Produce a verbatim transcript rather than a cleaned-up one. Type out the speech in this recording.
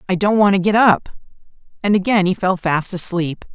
I don't want to get up." And again he fell fast asleep.